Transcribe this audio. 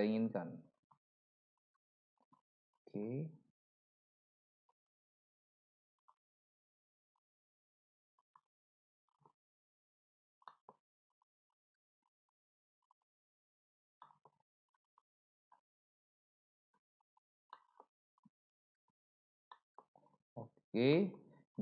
inginkan. Oke. Oke.